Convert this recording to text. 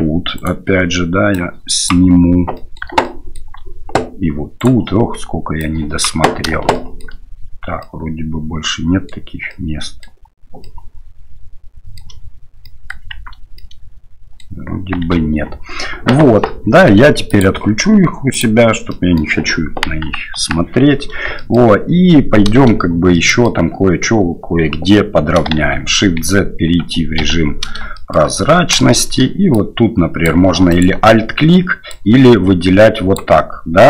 тут, опять же, да, я сниму. И вот тут, ох, сколько я не досмотрел. Так, вроде бы больше нет таких мест. Вроде бы нет. Вот, да, я теперь отключу их у себя, чтобы я не хочу на них смотреть. Вот, и пойдем как бы еще там кое-что, кое-где подровняем. Shift-Z перейти в режим прозрачности. И вот тут, например, можно или Alt-клик, или выделять вот так, да.